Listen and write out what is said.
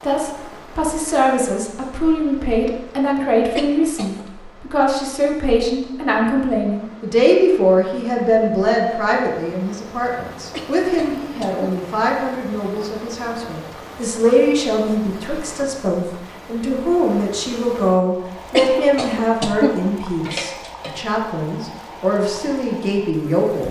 Thus, Pussy's services are poorly repaid and ungratefully received, because she's so patient and uncomplaining. The day before, he had been bled privately in his apartments. With him, he had only 500 nobles of his household. This lady shall be betwixt us both, and to whom that she will go, let him have her in peace. Chaplains, or silly gaping yokels,